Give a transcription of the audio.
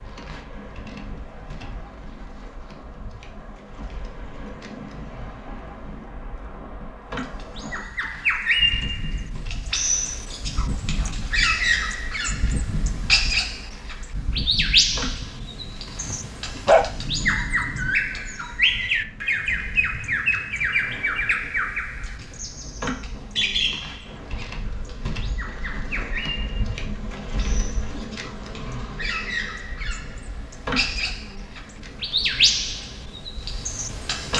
(no speech)